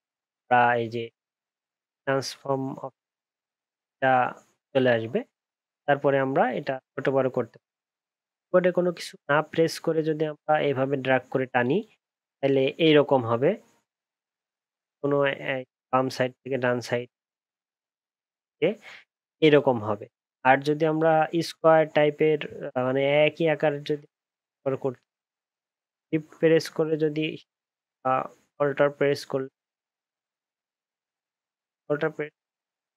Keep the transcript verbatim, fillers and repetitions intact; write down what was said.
বা এই যে ট্রান্সফর্ম অফ টা চলে আসবে। তারপরে আমরা এটা ছোট বড় করতে কিবোর্ডে কোনো কিছু না প্রেস করে যদি আমরা এভাবে ড্র্যাগ করে টানি তাহলে এইরকম হবে। কোনো বাম সাইড থেকে ডান সাইড এরকম হবে। আর যদি আমরা স্কোয়ার টাইপের মানে একই আকারের যদি শিফট প্রেস করে যদি অল্টার প্রেস করলে অল্টার প্রেস